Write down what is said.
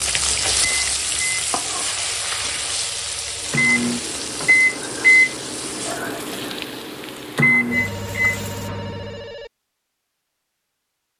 (no speech)